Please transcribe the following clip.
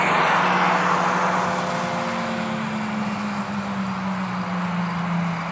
(no speech)